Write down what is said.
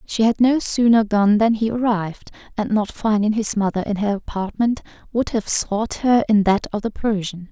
She had no sooner gone than he arrived, and not finding his mother in her apartment, would have sought her in that of the Persian.